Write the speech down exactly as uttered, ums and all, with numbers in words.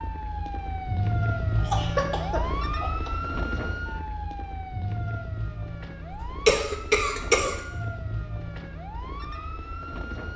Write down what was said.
(no speech)